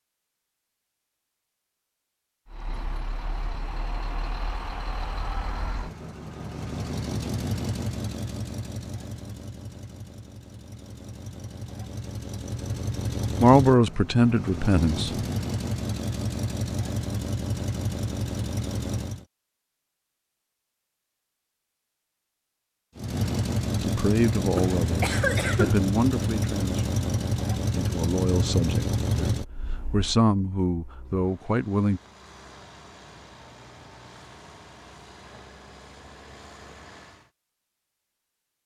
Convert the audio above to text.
Marlborough's pretended repentance. Depraved of all levels, had been wonderfully transformed into a loyal subject. Were some who, though quite willing